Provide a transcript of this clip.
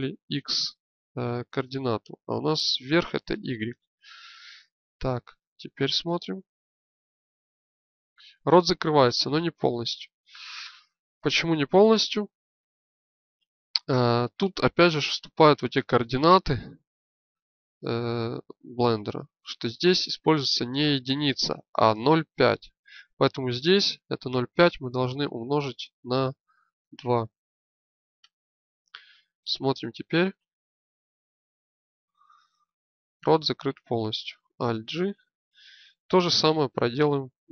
x координату, а у нас вверх это y. Так, теперь смотрим. Рот закрывается, но не полностью. Почему не полностью? Тут опять же вступают в эти координаты блендера, что здесь используется не единица, а 0,5. Поэтому здесь это 0,5 мы должны умножить на 2. Смотрим теперь. Рот закрыт полностью. Alt-G. То же самое проделаем